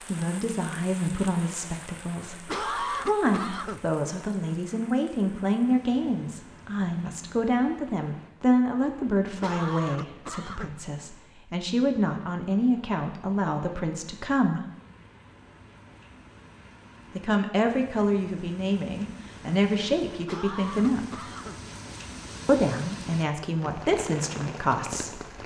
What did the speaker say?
He rubbed his eyes and put on his spectacles. Why, those are the ladies in waiting playing their games. I must go down to them. Then let the bird fly away, said the princess, and she would not on any account allow the prince to come. They come every color you could be naming and every shape you could be thinking of. Go down and ask him what this instrument costs.